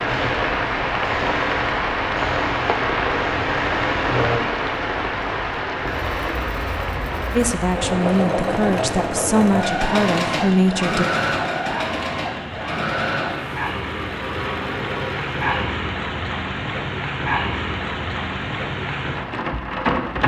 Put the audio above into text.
Case of actual need, the courage that was so much a part of her nature to